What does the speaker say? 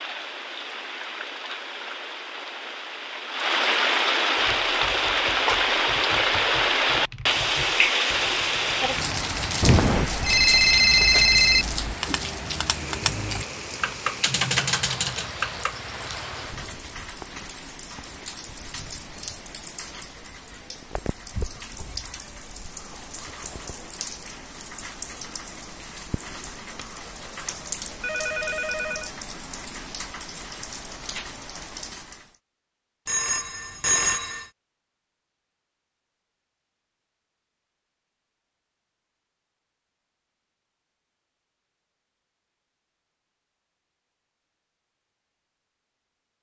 (no speech)